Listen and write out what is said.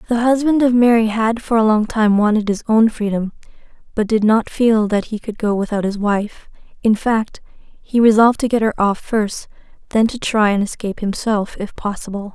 The husband of Mary had for a long time wanted his own freedom, but did not feel that he could go without his wife. In fact, he resolved to get her off first, then to try and escape himself if possible.